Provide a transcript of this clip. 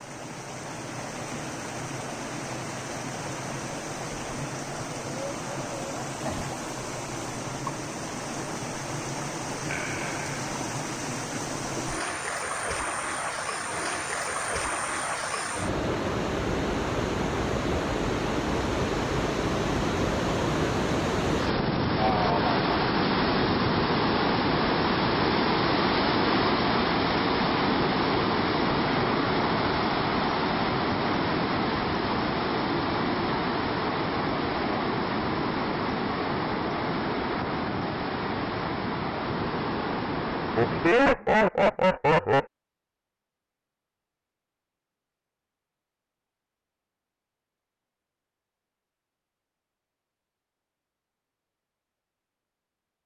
(no speech)